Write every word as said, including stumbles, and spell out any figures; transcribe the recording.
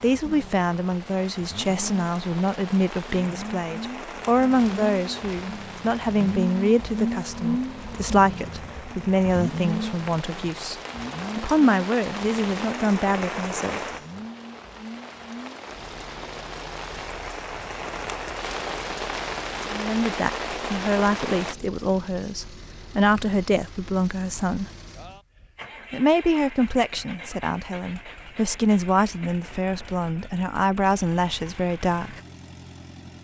These will be found among those whose chests and arms will not admit of being displayed, or among those who, not having been reared to the custom, dislike it, with many other things from want of use. Upon my word, Lizzie has not done badly for herself. She remembered that, in her life at least, it was all hers, and after her death would belong to her son. "It may be her complexion," said Aunt Helen. "Her skin is whiter than the fairest blonde, and her eyebrows and lashes very dark."